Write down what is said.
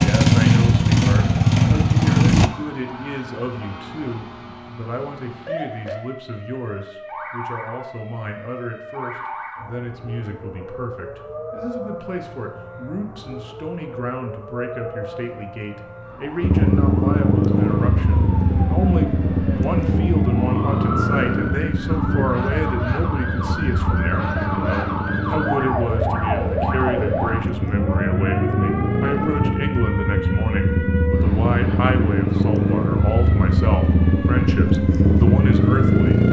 Yes, I know, sweetheart. Dear, how good it is of you, too. But I want to hear these lips of yours, which are also mine, utter it first. Then its music will be perfect. This is a good place for it. Roots and stony ground to break up your stately gait. A region not liable to interruption. Only one field and one hut in sight, and they so far away that nobody could see us from there. Oh, how good it was to be able to carry that gracious memory away with me. I approached England the next morning, with the wide highway of salt water all to myself. Friendships, the one is earthly,